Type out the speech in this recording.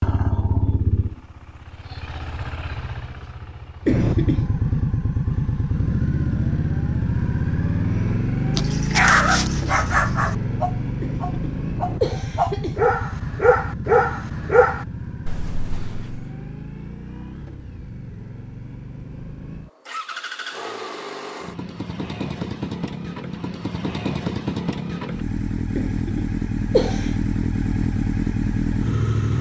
(no speech)